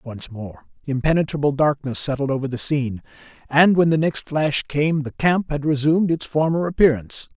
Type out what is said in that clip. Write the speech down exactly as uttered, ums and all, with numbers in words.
Once more, impenetrable darkness settled over the scene, and when the next flash came, the camp had resumed its former appearance.